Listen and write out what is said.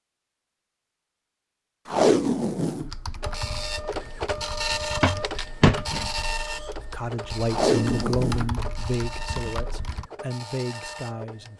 Cottage lights and the glowing, vague silhouettes and vague skies and